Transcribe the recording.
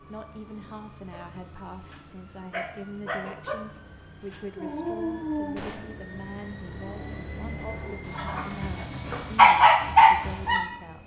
Not even half an hour had passed since I had given the directions which would restore to liberty the man who was the one obstacle to my marriage, Enid, to go himself.